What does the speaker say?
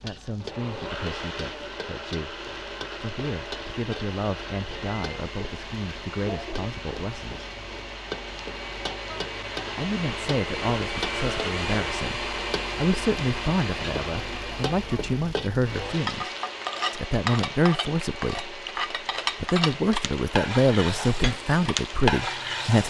That sounds strange that the person you get you. For here, to give up your love and to die are both the scheme's the greatest possible lessons. I need not say that all this was excessively embarrassing. I was certainly fond of Laura, and I liked her too much to hurt her feelings, at that moment very forcibly. But then the worst of it was that Layla was so confoundedly pretty, and had